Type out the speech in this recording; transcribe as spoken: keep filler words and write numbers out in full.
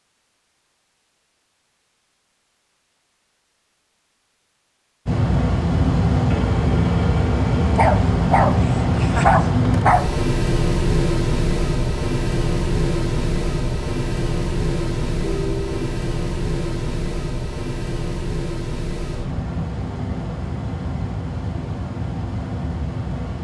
(no speech)